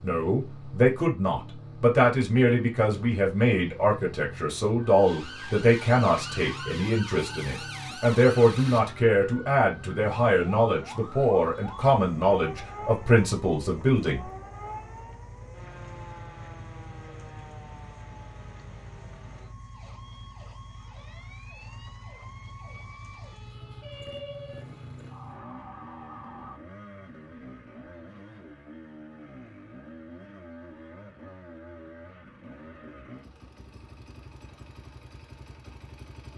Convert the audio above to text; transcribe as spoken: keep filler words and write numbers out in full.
No, they could not, but that is merely because we have made architecture so dull that they cannot take any interest in it, and therefore do not care to add to their higher knowledge the poor and common knowledge of principles of building.